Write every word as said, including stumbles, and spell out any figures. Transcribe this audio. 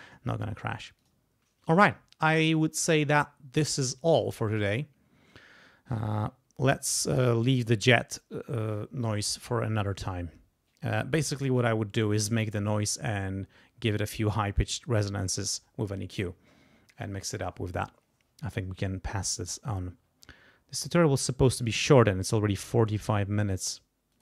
not going to crash. All right, I would say that this is all for today. Uh, let's uh, leave the jet uh, noise for another time. Uh, basically, what I would do is make the noise and give it a few high-pitched resonances with an E Q and mix it up with that. I think we can pass this on. This tutorial was supposed to be short and it's already forty-five minutes.